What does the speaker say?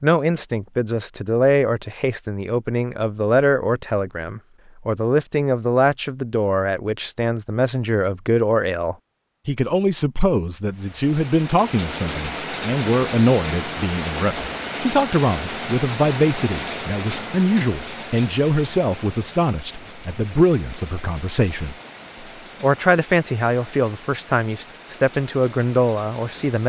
No instinct bids us to delay or to hasten the opening of the letter or telegram, or the lifting of the latch of the door at which stands the messenger of good or ill. He could only suppose that the two had been talking of something, and were annoyed at being interrupted. She talked around with a vivacity that was unusual, and Jo herself was astonished at the brilliance of her conversation. Or try to fancy how you'll feel the first time you step into a gondola or see the